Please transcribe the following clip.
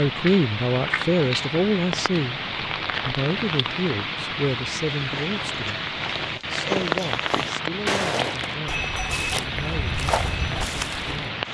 O Queen, thou art fairest of all I see, and over the hills where the 7 dwarfs dwell, so white is still alive and happy,